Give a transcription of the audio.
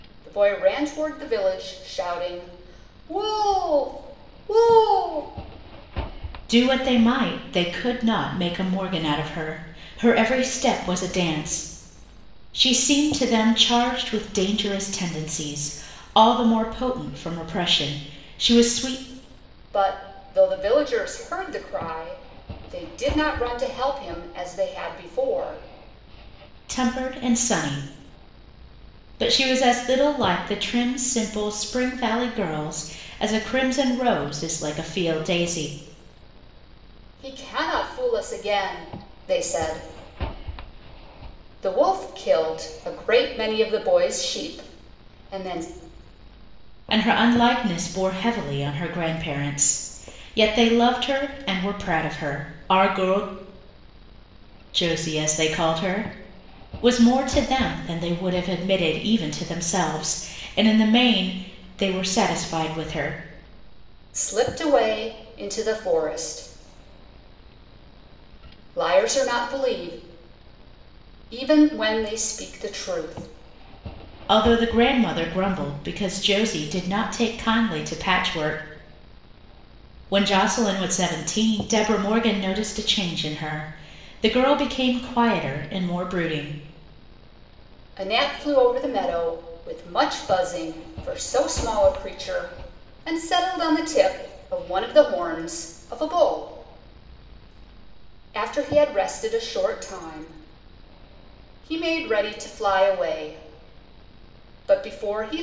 The boy ran toward the village, shouting, "Wolf! Wolf!" Do what they might, they could not make a Morgan out of her. Her every step was a dance. She seemed to them charged with dangerous tendencies, all the more potent from repression. She was sweet. But though the villagers heard the cry, they did not run to help him as they had before. Tempered and sunny. But she was as little like the trim, simple Spring Valley girls as a crimson rose is like a field daisy. "He cannot fool us again," they said. The wolf killed a great many of the boys' sheep, and her unlikeness bore heavily on her grandparents. Yet they loved her and were proud of her. Our girl, Josie as they called her, was more to them than they would have admitted even to themselves, and in the main they were satisfied with her. Slipped away into the forest. Liars are not believed, even when they speak the truth. Although the grandmother grumbled because Josie did not take kindly to patchwork. When Jocelyn was 17, Deborah Morgan noticed a change in her. The girl became quieter and more brooding. A gnat flew over the meadow with much buzzing for so small a creature and settled on the tip of one of the horns of a bull. After he had rested a short time, he made ready to fly away. But before he